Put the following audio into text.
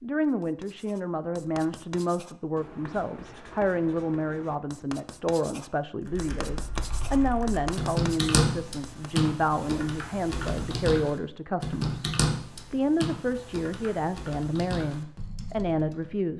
During the winter, she and her mother had managed to do most of the work themselves, hiring little Mary Robinson next door on especially busy days, and now and then calling in the assistance of Jimmy Bowen and his hand spread to carry orders to customers. At the end of the first year, he had asked Anne to marry him, and Anne had refused.